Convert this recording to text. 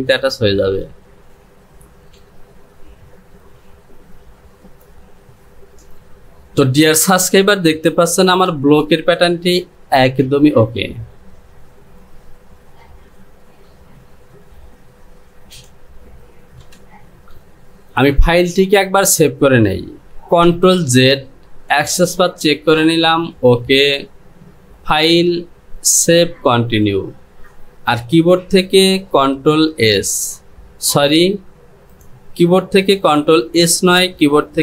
Attach হয়ে যাবে। তো ডিয়ার সাবস্ক্রাইবার, দেখতে পাচ্ছেন আমার ব্লকের প্যাটার্নটি একদমই ওকে। আমি ফাইলটিকে একবার সেভ করে নেই, Ctrl+Z, অ্যাক্সেস পাথ চেক করে নিলাম, ওকে, ফাইল, সেভ, কন্টিনিউ। আর কিবোর্ড থেকে Ctrl+S নয়, কিবোর্ড থেকে